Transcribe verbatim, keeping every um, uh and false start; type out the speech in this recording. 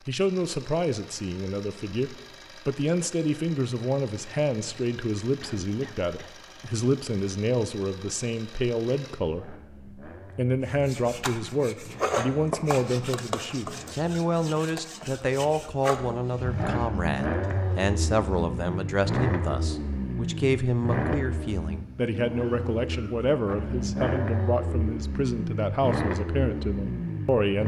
He showed no surprise at seeing another figure, but the unsteady fingers of one of his hands strayed to his lips as he looked at it. His lips and his nails were of the same pale red color. And then the hand dropped to his work, and he once more bent over the chute. Samuel noticed that they all called one another comrade, and several of them addressed him thus, which gave him a queer feeling. That he had no recollection whatever of his having been brought from his prison to that house was apparent to them. Story